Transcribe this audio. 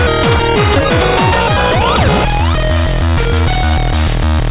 (no speech)